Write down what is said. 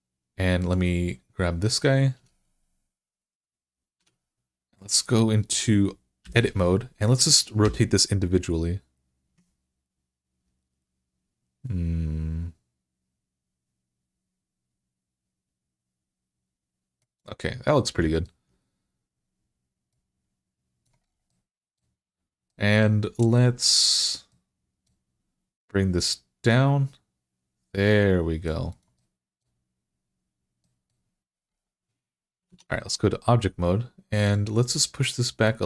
And let me grab this guy. Let's go into edit mode and let's just rotate this individually. Okay, that looks pretty good. And let's bring this down. There we go. All right, let's go to object mode and let's just push this back a